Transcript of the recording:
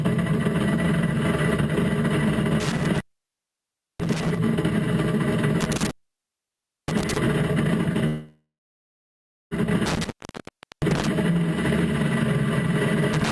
(no speech)